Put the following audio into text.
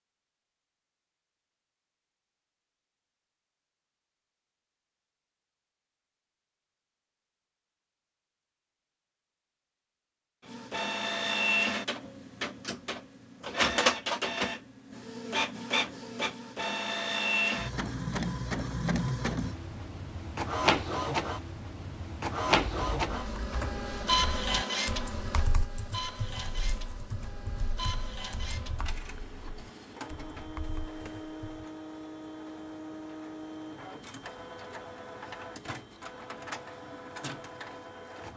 (no speech)